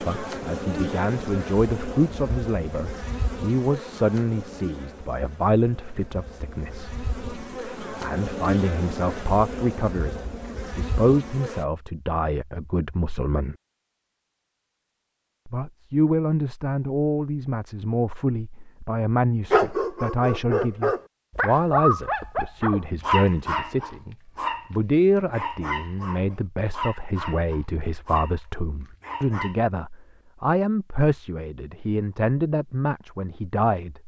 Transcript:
But as he began to enjoy the fruits of his labor, he was suddenly seized by a violent fit of sickness, and finding himself past recovery, disposed himself to die a good Mussulman. But you will understand all these matters more fully by a manuscript that I shall give you. While Isaac pursued his journey to the city, Buddir ad-Deen made the best of his way to his father's tomb. Together, I am persuaded he intended that match when he died,